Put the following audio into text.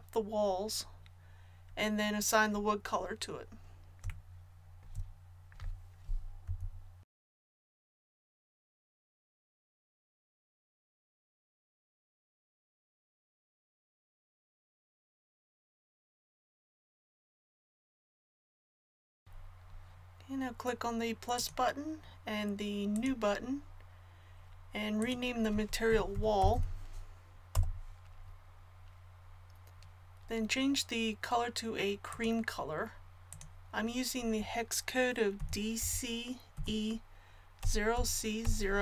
the walls and then assign the wood color to it. And now click on the plus button and the new button and rename the material wall. Then change the color to a cream color. I'm using the hex code of DCE0C0.